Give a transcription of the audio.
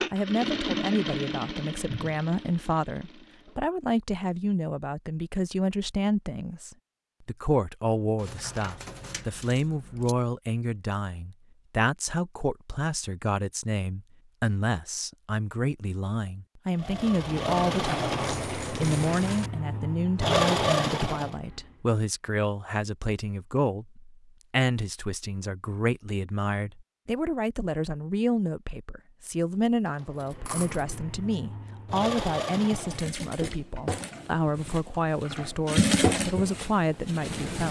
I have never told anybody about them except Grandma and Father, but I would like to have you know about them because you understand things. The court all wore the stuff, the flame of royal anger dying. That's how court plaster got its name, unless I'm greatly lying. I am thinking of you all the time, in the morning and at the noontide and at the twilight. Well, his grill has a plating of gold, and his twistings are greatly admired. They were to write the letters on real notepaper, seal them in an envelope, and address them to me, all without any assistance from other people. An hour before quiet was restored, but it was a quiet that might be found.